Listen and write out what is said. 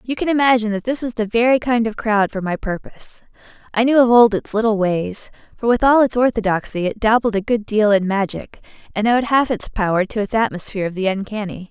You can imagine that this was the very kind of crowd for my purpose. I knew of old its little ways, for with all its orthodoxy it dabbled a good deal in magic, and owed half its power to its atmosphere of the uncanny.